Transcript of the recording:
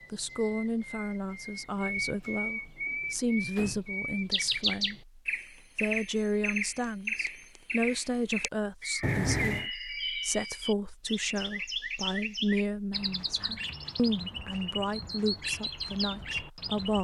The scorn in Farinata's eyes aglow seems visible in this flame. There Geryon stands. No stage of earth's is here, set forth to show by mere men's hand. Moon and bright loops up the night above.